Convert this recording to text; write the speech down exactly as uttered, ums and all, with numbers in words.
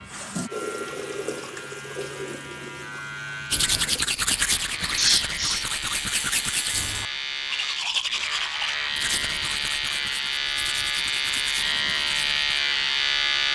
(no speech)